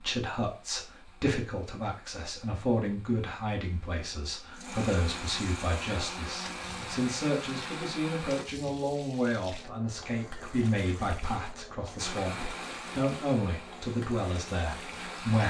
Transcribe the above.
orchard huts difficult of access and affording good hiding places for those pursued by justice, since searchers could be seen approaching a long way off and escape could be made by paths across the swamp, known only to the dwellers there, where